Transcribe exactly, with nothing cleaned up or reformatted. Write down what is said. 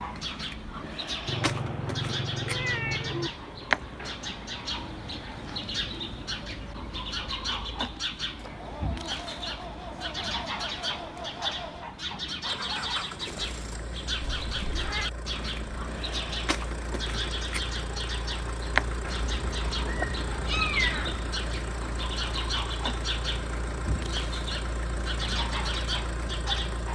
(no speech)